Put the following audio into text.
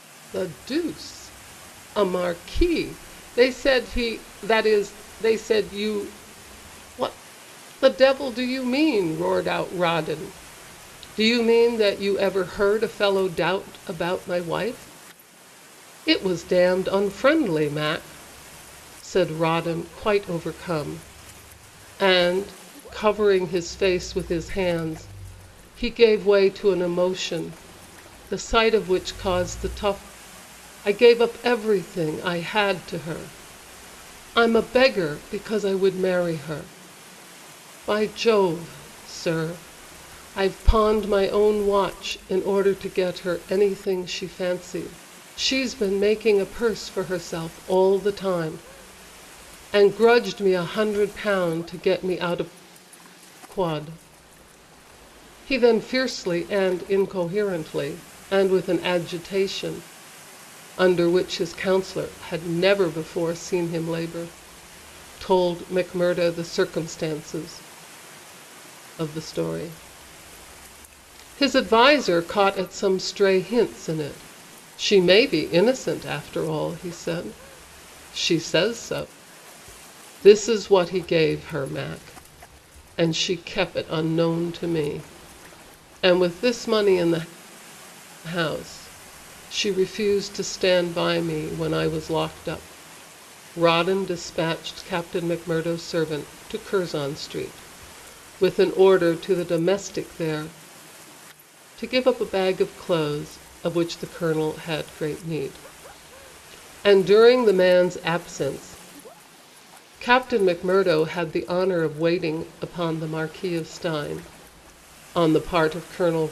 The deuce! A marquis! They said they said you... What the devil do you mean? Roared out Rawdon. Do you mean that you ever heard a fellow doubt about my wife? It was damned unfriendly, Mac, said Rawdon, quite overcome. And, covering his face with his hands, he gave way to an emotion, the sight of which caused the tough... I gave up everything I had to her. I'm a beggar because I would marry her. By Jove, sir, I've pawned my own watch in order to get her anything she fancied. She's been making a purse for herself all the time, and grudged me £100 to get me out of quad. He then fiercely and incoherently, and with an agitation under which his counselor had never before seen him labor, told McMurdo the circumstances of the story. His adviser caught at some stray hints in it. She may be innocent after all, he said. She says so. This is what he gave her, Mac, and she kept it unknown to me. And with this money in the house, she refused to stand by me when I was locked up. Rawdon dispatched Captain McMurdo's servant to Curzon Street, with an order to the domestic there to give up a bag of clothes of which the colonel had great need. And during the man's absence, Captain McMurdo had the honor of waiting upon the Marquis of Steyne, on the part of Colonel